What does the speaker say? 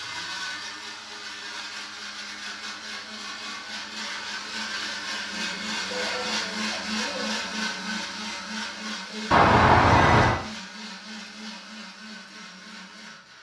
(no speech)